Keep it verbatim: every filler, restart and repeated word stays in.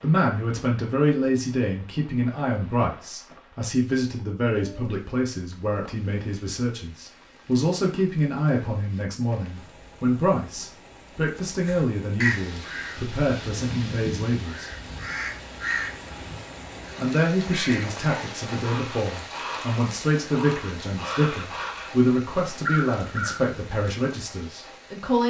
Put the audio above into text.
The man, who had spent a very lazy day in keeping an eye on Bryce, as he visited the various public places where he made his researches, was also keeping an eye upon him next morning, when Bryce, breakfasting earlier than usual, prepared for a second day's labours. And there he pursued his tactics of the day before, and went straight to the vicarage and its vicar, with a request to be allowed to inspect the parish registers. Calling